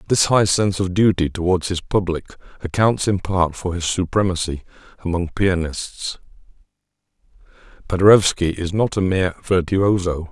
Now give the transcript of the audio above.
This high sense of duty towards his public accounts in part for his supremacy among pianists. Paderewski is not a mere virtuoso,